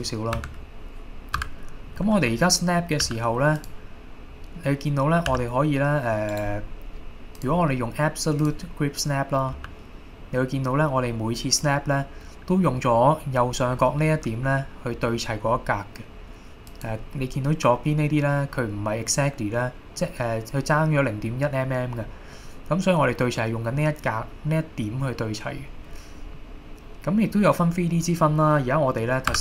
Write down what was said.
少啦。咁我哋而家 snap 嘅時候咧，你見到咧，我哋可以咧如果我哋用 absolute grip snap 啦，你會見到咧，我哋每次 snap 咧都用咗右上角呢一點咧去對齊嗰一格嘅。你見到左邊呢啲咧，佢唔係 exactly 咧，即係佢爭咗 0.1 mm 嘅。咁所以我哋對齊係用緊呢一格呢一點去對齊嘅。咁亦都有分 3D 之分啦。而家我哋咧